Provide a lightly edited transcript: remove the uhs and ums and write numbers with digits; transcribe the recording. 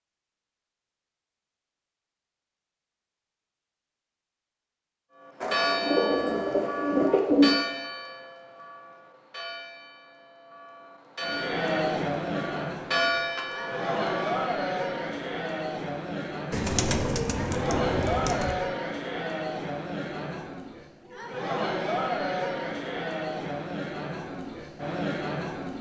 (no speech)